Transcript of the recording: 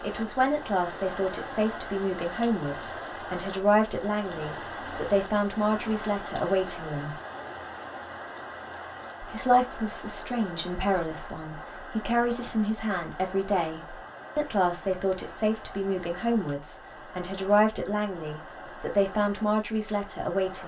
It was when at last they thought it safe to be moving homewards, and had arrived at Langley, that they found Marjorie's letter awaiting them. His life was a strange and perilous one. He carried it in his hand every day. At last they thought it safe to be moving homewards, and had arrived at Langley, that they found Marjorie's letter awaiting